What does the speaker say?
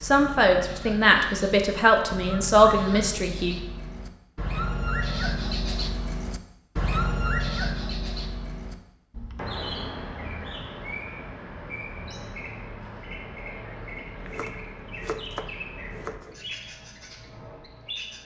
Some folks would think that was a bit of help to me in solving the mystery, Hugh.